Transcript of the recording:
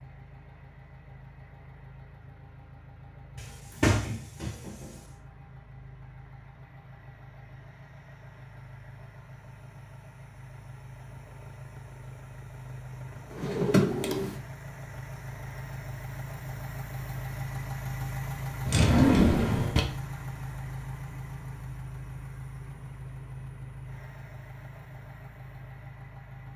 (no speech)